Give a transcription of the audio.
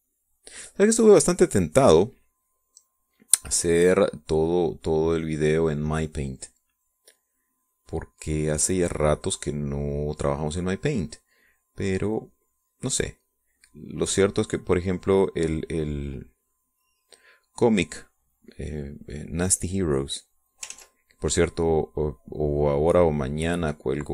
¿Sabes que estuve bastante tentado a hacer todo el video en MyPaint? Porque hace ya ratos que no trabajamos en MyPaint. Pero, no sé. Lo cierto es que, por ejemplo, el cómic Nasty Heroes, por cierto, o ahora o mañana cuelgo